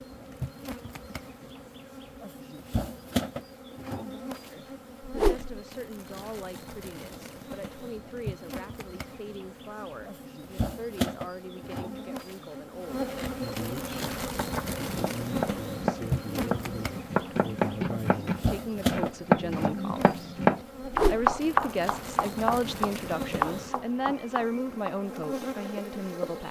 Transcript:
Possessed of a certain doll-like prettiness, but at 23 is a rapidly fading flower. In his 30s already beginning to get wrinkled and old. Taking the coats of the gentleman callers. I received the guests, acknowledged the introductions, and then, as I removed my own coat, I handed him the little package.